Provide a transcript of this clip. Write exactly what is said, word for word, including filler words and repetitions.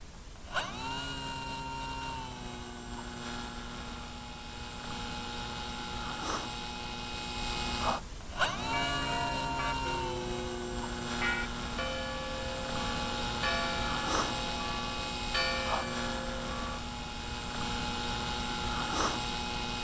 (no speech)